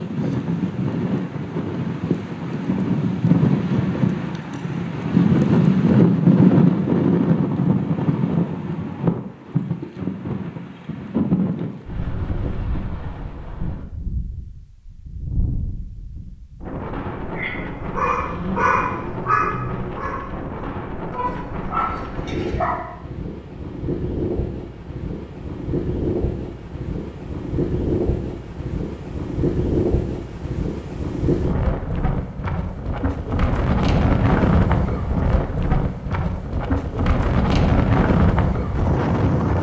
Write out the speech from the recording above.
(no speech)